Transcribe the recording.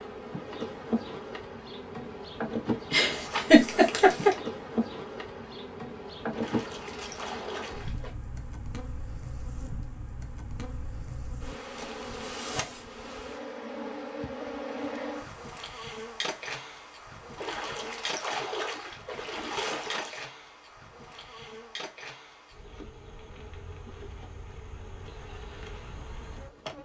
(no speech)